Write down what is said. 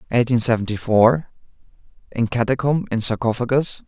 1874, in catacomb in sarcophagus,